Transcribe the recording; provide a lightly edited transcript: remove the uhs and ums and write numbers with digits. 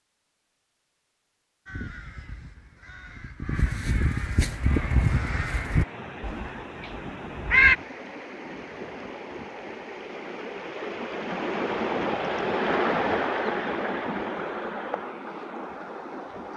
(no speech)